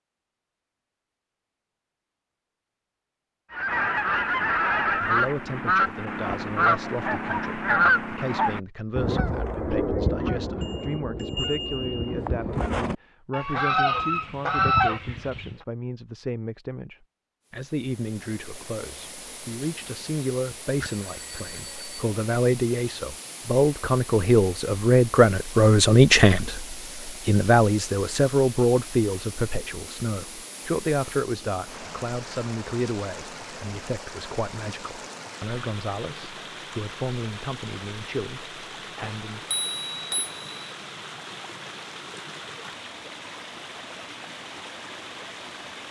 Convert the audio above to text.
A lower temperature than it does in a less lofty country, the case being the converse of that of a Paper's digester. Dreamwork is particularly adept at representing two contradictory conceptions by means of the same mixed image. As the evening drew to a close, we reached a singular basin-like plain called the Valle de Yeso. Bold conical hills of red granite rose on each hand. In the valleys there were several broad fields of perpetual snow. Shortly after it was dark, the clouds suddenly cleared away, and the effect was quite magical. Ano Gonzalez, who had formerly accompanied me in Chile, and